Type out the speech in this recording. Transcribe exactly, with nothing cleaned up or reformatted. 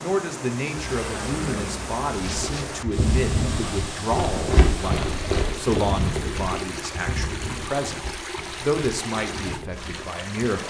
Nor does the nature of a luminous body seem to admit of the withdrawal of light, so long as the body is actually present, though this might be affected by a miracle.